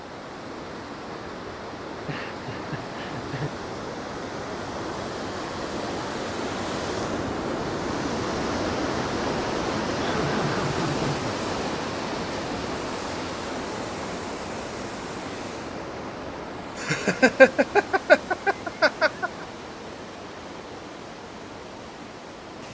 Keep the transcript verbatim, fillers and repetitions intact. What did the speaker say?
(no speech)